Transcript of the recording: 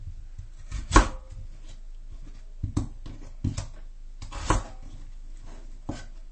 (no speech)